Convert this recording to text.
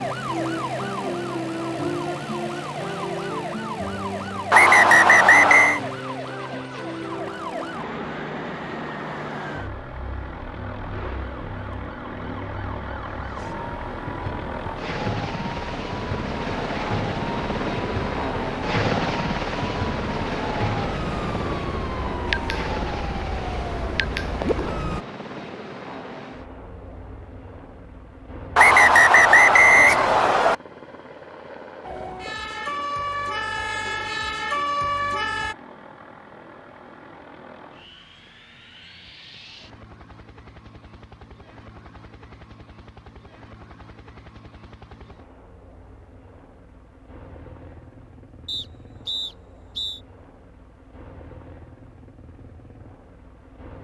(no speech)